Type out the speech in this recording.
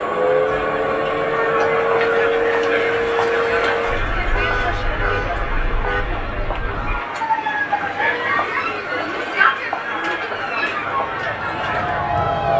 (no speech)